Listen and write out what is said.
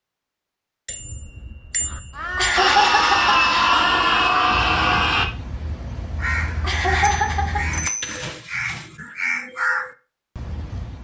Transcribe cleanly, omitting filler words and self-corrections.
(no speech)